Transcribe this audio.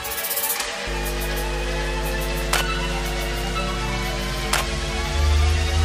(no speech)